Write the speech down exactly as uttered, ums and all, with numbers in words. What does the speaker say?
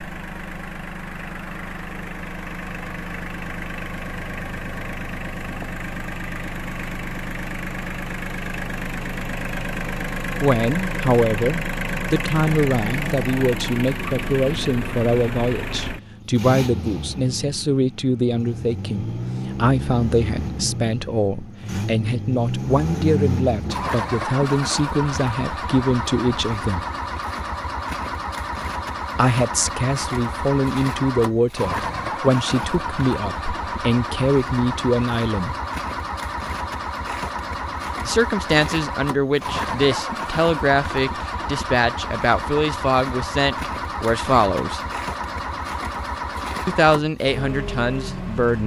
When, however, the time arrived that we were to make preparation for our voyage, to buy the goods necessary to the undertaking, I found they had spent all, and had not one dirham left but the thousand sequins I had given to each of them. I had scarcely fallen into the water when she took me up and carried me to an island. Circumstances under which this telegraphic dispatch about Phileas Fogg was sent were as follows: two thousand eight hundred tons burden.